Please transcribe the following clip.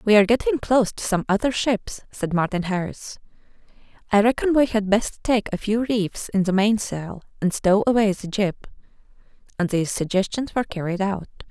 "We are getting close to some other ships," said Martin Harris. "I reckon we had best take a few reefs in the mainsail and stow away the jib." And these suggestions were carried out.